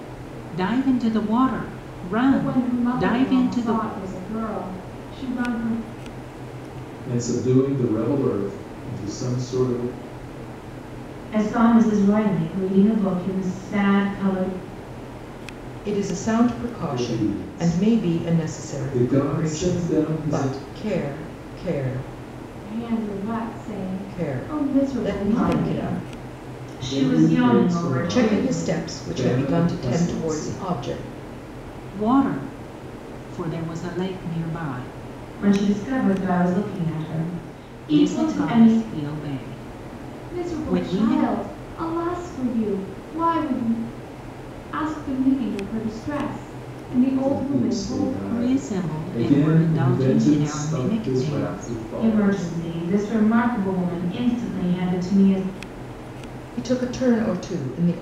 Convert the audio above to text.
Dive into the water. Run. Dive into the water. As a girl, she ran. And subduing the rebel earth into some sort of... As saw Mrs. Roylake reading a book in the sad colored... It is a sound precaution and may be a necessary preparation, but care. Her hands were wet, saying, care. Oh, miserable. Let me think it out. She was yawning over, checking the steps which had begun to tend towards the object. Water, for there was a lake nearby. When she discovered that I was looking at her, equal to any Eel Bay. Miserable child, alas for you, why would you ask the meaning of her distress? And the old woman told her, reassembled and were indulgent in Aramaic names. Emergency, this remarkable woman instantly handed to me as... He took a turn or two in the